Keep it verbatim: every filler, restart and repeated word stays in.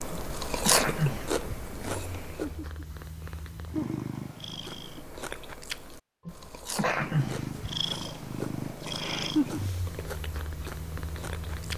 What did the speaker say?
(no speech)